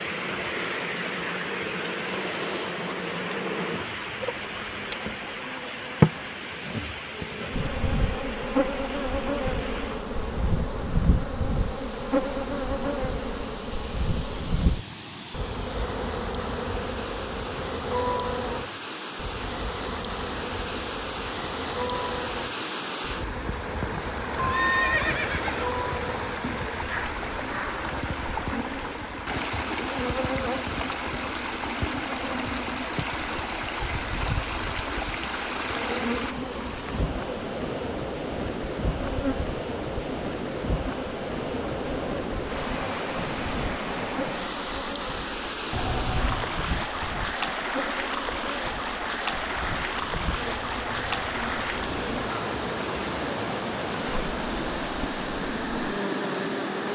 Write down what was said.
(no speech)